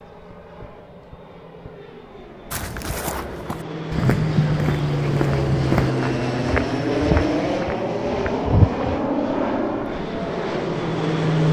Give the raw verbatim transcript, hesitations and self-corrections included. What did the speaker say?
(no speech)